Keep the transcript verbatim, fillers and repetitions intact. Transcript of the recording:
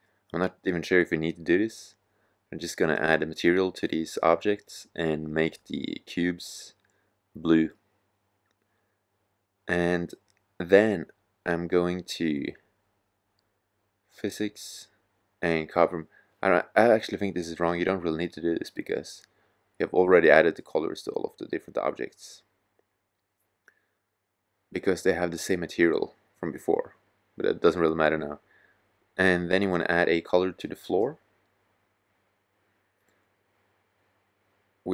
I'm not even sure if we need to do this. I'm just going to add a material to these objects and make the cubes blue. And then I'm going to physics and copper. I, don't, I actually think this is wrong. You don't really need to do this because you have already added the colors to all of the different objects, because they have the same material from before, but it doesn't really matter now. And then you want to add a color to the floor.